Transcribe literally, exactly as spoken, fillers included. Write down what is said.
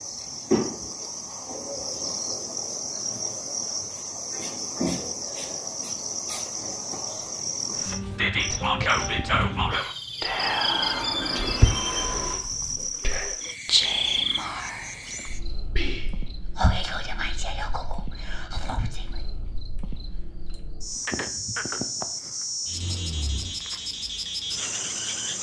(no speech)